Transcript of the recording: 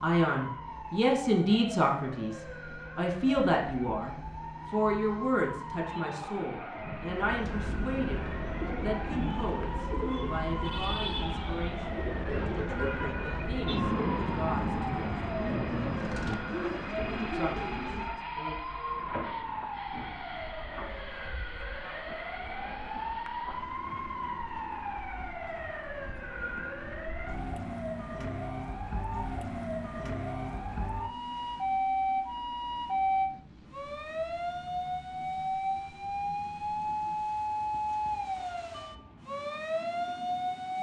Ion, yes indeed, Socrates. I feel that you are, for your words touch my soul, and I am persuaded that good poets, by a divine inspiration, interpret the things of God's creation. Socrates.